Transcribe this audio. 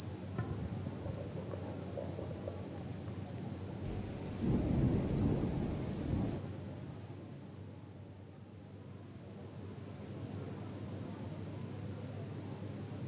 (no speech)